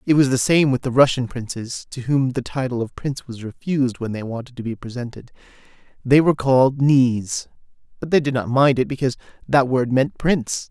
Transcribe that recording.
It was the same with the Russian princes, to whom the title of prince was refused when they wanted to be presented. They were called knees, but they did not mind it because that word meant prince.